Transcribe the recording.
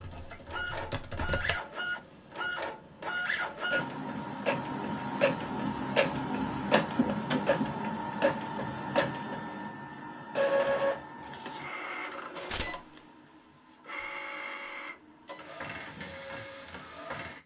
(no speech)